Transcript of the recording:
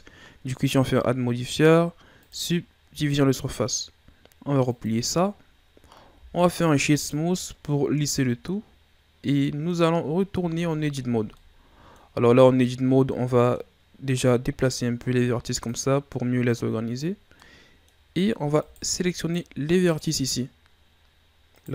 Du coup, ici, on fait add modifier, subdivision de surface. On va replier ça. On va faire un shade smooth pour lisser le tout. Et nous allons retourner en edit mode. Alors là, en edit mode, on va déjà déplacer un peu les vertices comme ça pour mieux les organiser. Et on va sélectionner les vertices ici.